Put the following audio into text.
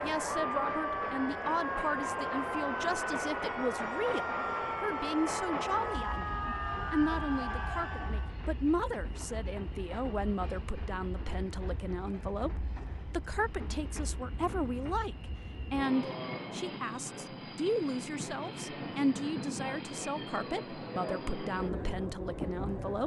Yes, said Robert, and the odd part is that you feel just as if it was real. Her being so jolly, I mean. And not only the carpet making, but Mother, said Anthea when Mother put down the pen to lick an envelope. The carpet takes us wherever we like. And she asks, do you lose yourselves? And do you desire to sell carpet? Mother put down the pen to lick an envelope.